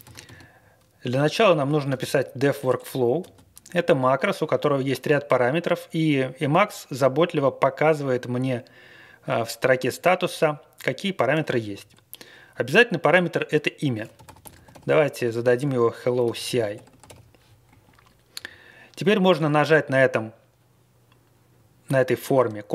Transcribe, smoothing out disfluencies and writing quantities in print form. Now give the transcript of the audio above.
Для начала нам нужно написать dev workflow. Это макрос, у которого есть ряд параметров, и Emacs заботливо показывает мне в строке статуса, какие параметры есть. Обязательный параметр – это имя. Давайте зададим его hello CI. Теперь можно нажать на этой форме